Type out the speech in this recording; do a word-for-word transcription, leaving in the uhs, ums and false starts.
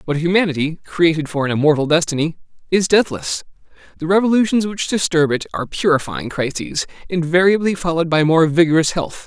But humanity, created for an immortal destiny, is deathless. The revolutions which disturb it are purifying crises, invariably followed by more vigorous health.